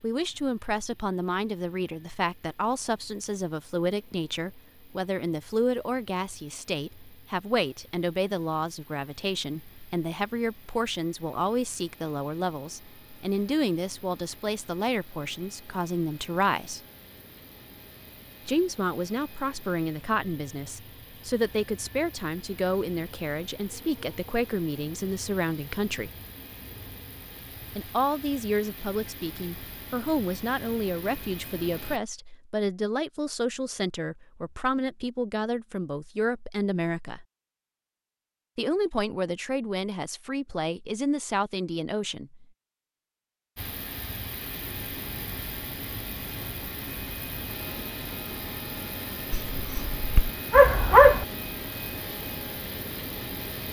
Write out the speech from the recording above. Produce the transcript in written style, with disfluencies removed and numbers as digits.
We wish to impress upon the mind of the reader the fact that all substances of a fluidic nature, whether in the fluid or gaseous state, have weight and obey the laws of gravitation, and the heavier portions will always seek the lower levels, and in doing this will displace the lighter portions, causing them to rise. James Mott was now prospering in the cotton business, so that they could spare time to go in their carriage and speak at the Quaker meetings in the surrounding country. In all these years of public speaking, her home was not only a refuge for the oppressed, but a delightful social center where prominent people gathered from both Europe and America. The only point where the trade wind has free play is in the South Indian Ocean.